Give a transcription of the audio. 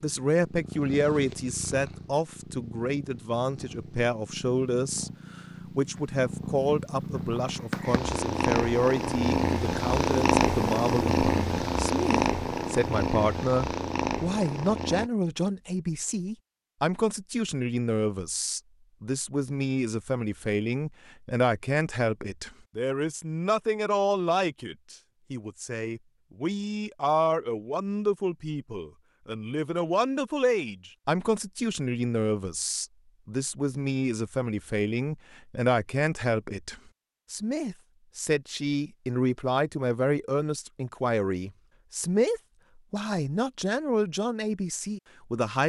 This rare peculiarity set off to great advantage a pair of shoulders which would have called up a blush of conscious inferiority to the countenance of the marble. "Smith," said my partner. "Why, not General John ABC?" "I'm constitutionally nervous. This with me is a family failing, and I can't help it." "There is nothing at all like it," he would say. "We are a wonderful people, and live in a wonderful age." "I'm constitutionally nervous. This with me is a family failing, and I can't help it." "Smith," said she, in reply to my very earnest inquiry. "Smith? Why, not General John ABC?" With a high